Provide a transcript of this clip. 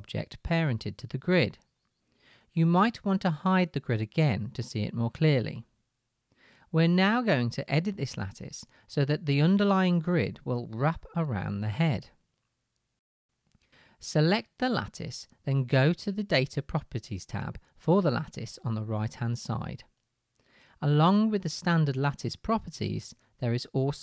object parented to the grid. You might want to hide the grid again to see it more clearly. We're now going to edit this lattice so that the underlying grid will wrap around the head. Select the lattice, then go to the Data Properties tab for the lattice on the right-hand side. Along with the standard lattice properties, there is also